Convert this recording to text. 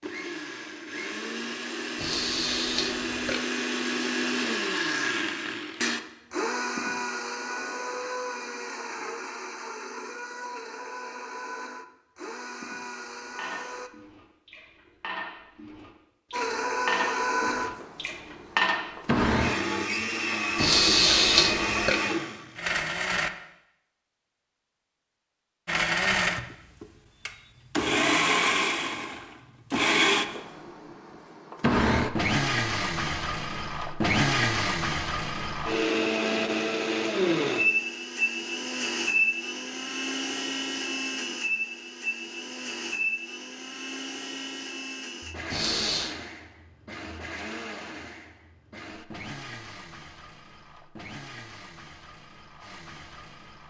(no speech)